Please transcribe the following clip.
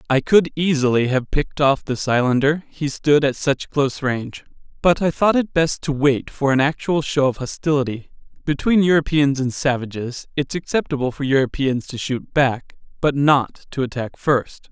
I could easily have picked off the Cylinder, he stood at such close range. But I thought it best to wait for an actual show of hostility. Between Europeans and savages, it's acceptable for Europeans to shoot back, but not to attack first.